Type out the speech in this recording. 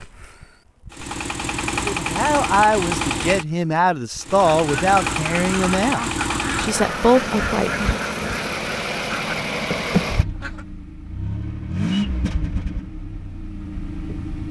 How I was to get him out of the stall without carrying him out. She set both upright.